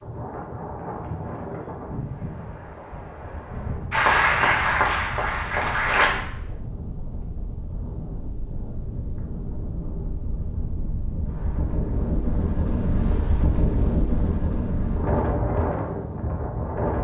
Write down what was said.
(no speech)